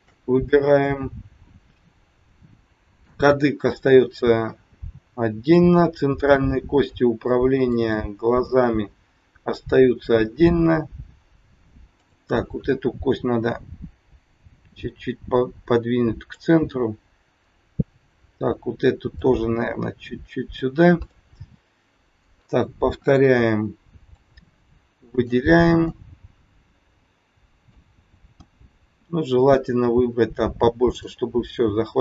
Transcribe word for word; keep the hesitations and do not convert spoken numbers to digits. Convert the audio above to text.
Выбираем. Кадык остается отдельно. Центральные кости управления глазами остаются отдельно. Так, вот эту кость надо чуть-чуть подвинуть к центру. Так, вот эту тоже, наверное, чуть-чуть сюда. Так, повторяем. Выделяем. Ну, желательно выбрать там побольше, чтобы все захватить.